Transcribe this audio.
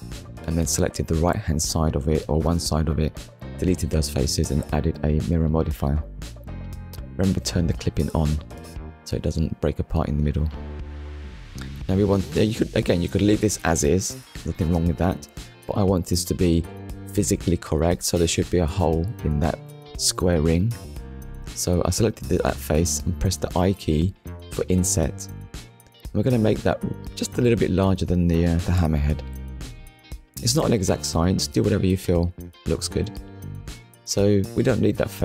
and then selected the right hand side of it, or one side of it, deleted those faces and added a mirror modifier. Remember, turn the clipping on so it doesn't break apart in the middle. Now you could leave this as is, nothing wrong with that, but I want this to be physically correct, so there should be a hole in that square ring. So I selected that face and pressed the I key for inset. We're going to make that just a little bit larger than the hammerhead. It's not an exact science, do whatever you feel looks good. So we don't need that face.